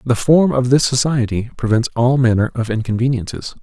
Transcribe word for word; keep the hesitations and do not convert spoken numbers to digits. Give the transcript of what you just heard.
The form of this society prevents all manner of inconveniences.